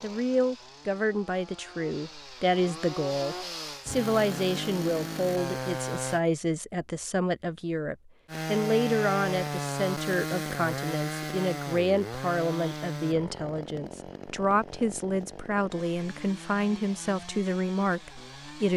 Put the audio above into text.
The real, governed by the true, that is the goal. Civilization will hold its assizes at the summit of Europe, and later on at the center of continents, in a grand parliament of the intelligence. Dropped his lids proudly and confined himself to the remark,